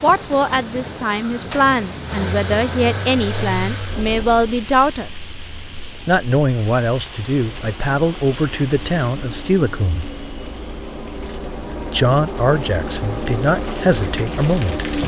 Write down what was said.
What were at this time his plans, and whether he had any plan may well be doubted. Not knowing what else to do, I paddled over to the town of Steilacoom. John R. Jackson did not hesitate a moment.